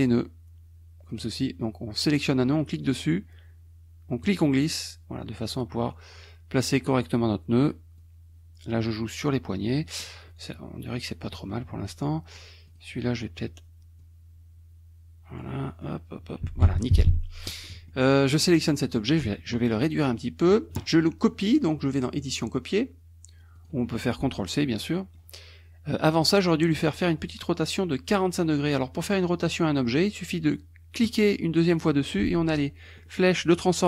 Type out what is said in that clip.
des nœuds, comme ceci. Donc on sélectionne un nœud, on clique dessus, on clique, on glisse, voilà, de façon à pouvoir placer correctement notre nœud. Là je joue sur les poignets, on dirait que c'est pas trop mal pour l'instant. Celui-là je vais peut-être... Voilà, hop, hop, hop, voilà, nickel. Je sélectionne cet objet, je vais le réduire un petit peu, je le copie, donc je vais dans édition copier, on peut faire CTRL-C bien sûr. Avant ça, j'aurais dû lui faire une petite rotation de 45 degrés. Alors pour faire une rotation à un objet, il suffit de cliquer une deuxième fois dessus et on a les flèches de transformation